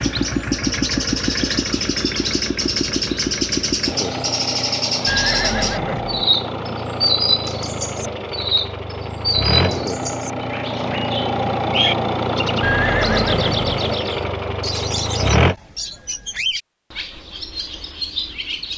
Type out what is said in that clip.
(no speech)